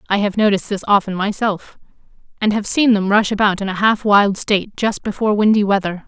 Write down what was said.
I have noticed this often myself, and have seen them rush about in a half-wild state just before windy weather.